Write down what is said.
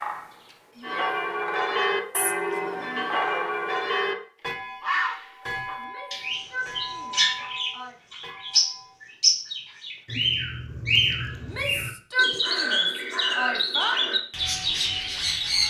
(no speech)